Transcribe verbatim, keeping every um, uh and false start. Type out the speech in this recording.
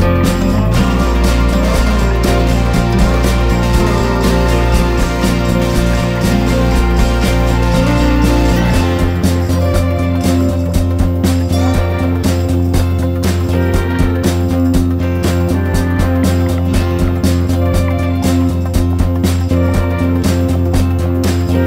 (no speech)